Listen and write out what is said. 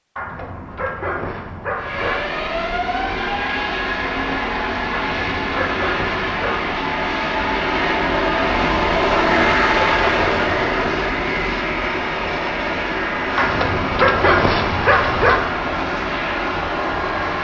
(no speech)